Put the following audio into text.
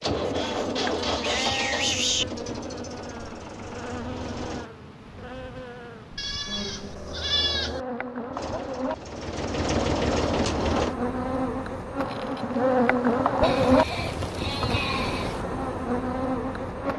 (no speech)